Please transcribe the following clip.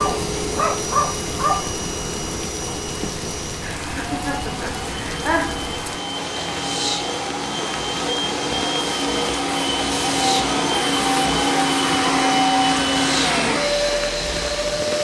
(no speech)